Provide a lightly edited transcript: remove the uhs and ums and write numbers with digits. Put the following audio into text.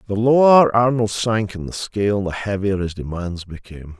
The lower Arnold sank in the scale, the heavier his demands became.